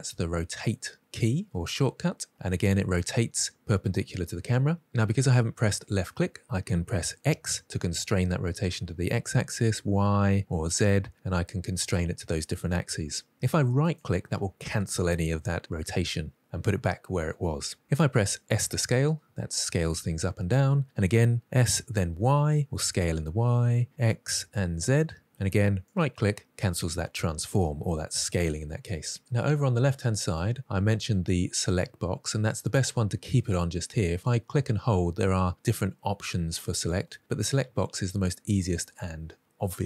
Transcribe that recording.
That's the rotate key or shortcut. And again, it rotates perpendicular to the camera. Now, because I haven't pressed left click, I can press X to constrain that rotation to the X axis, Y or Z, and I can constrain it to those different axes. If I right click, that will cancel any of that rotation and put it back where it was. If I press S to scale, that scales things up and down. And again, S then Y will scale in the Y, X and Z. And again, right click cancels that transform or that scaling in that case. Now over on the left hand side, I mentioned the select box, and that's the best one to keep it on just here. If I click and hold, there are different options for select, but the select box is the most easiest and obvious.